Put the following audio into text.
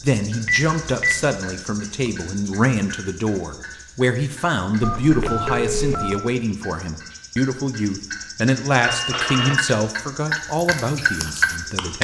Then he jumped up suddenly from the table and ran to the door, where he found the beautiful Hyacinthia waiting for him. Beautiful youth, and at last the king himself forgot all about the incident that had happened.